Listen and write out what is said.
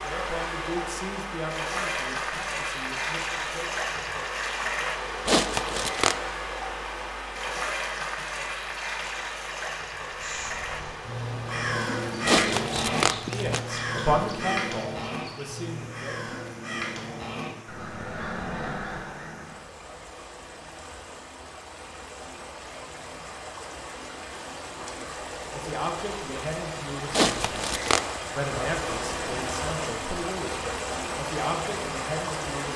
When the dude sees the opportunity, yeah, upon the catwalk, the scene. The object we head into by the mavericks is essential to the rules. But the object we head into